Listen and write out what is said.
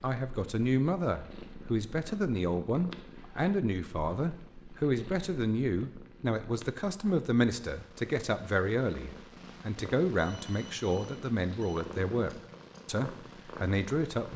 I have got a new mother, who is better than the old one, and a new father, who is better than you." Now it was the custom of the minister to get up very early, and to go round to make sure that the men were all at their work, and they drew it up